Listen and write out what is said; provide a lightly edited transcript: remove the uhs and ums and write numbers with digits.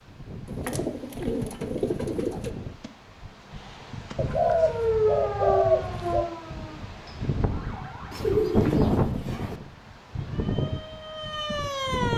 (no speech)